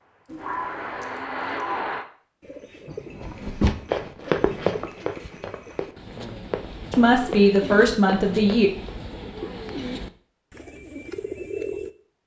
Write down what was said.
Must be the first month of the year.